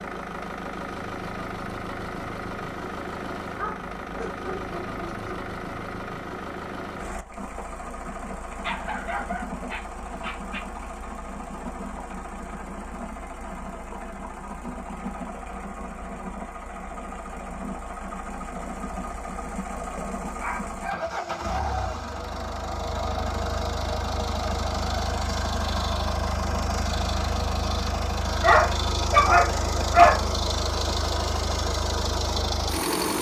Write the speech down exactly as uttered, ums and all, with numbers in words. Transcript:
(no speech)